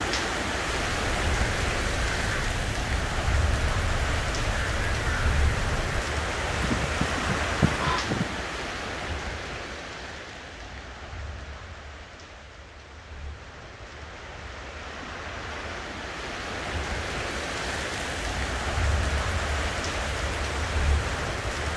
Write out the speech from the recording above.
(no speech)